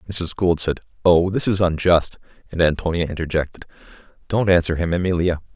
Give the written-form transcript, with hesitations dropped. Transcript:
Mrs. Gould said, "Oh, this is unjust," and Antonia interjected, "Don't answer him, Emilia.